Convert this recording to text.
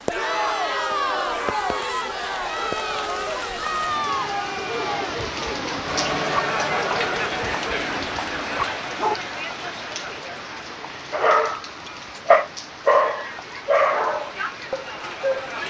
(no speech)